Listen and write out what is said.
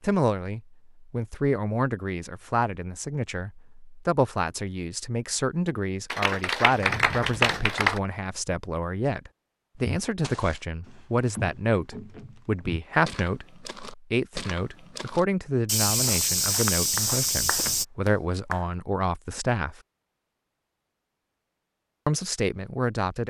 Similarly, when 3 or more degrees are flatted in the signature, double flats are used to make certain degrees already flatted represent pitches 1/2 step lower yet. The answer to the question, what is that note, would be half note, eighth note, according to the denomination of the note in question, whether it was on or off the staff. Forms of statement were adopted